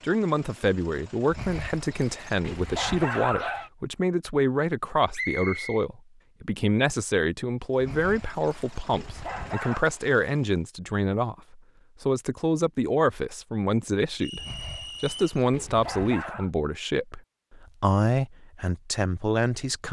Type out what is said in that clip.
During the month of February, the workmen had to contend with a sheet of water, which made its way right across the outer soil. It became necessary to employ very powerful pumps and compressed air engines to drain it off, so as to close up the orifice from whence it issued, just as one stops a leak on board a ship. I and Temple and his